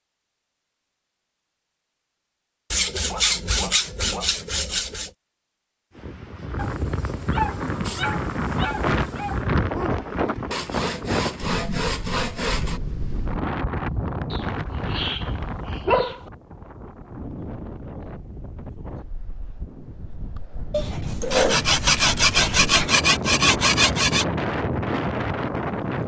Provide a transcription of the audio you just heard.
(no speech)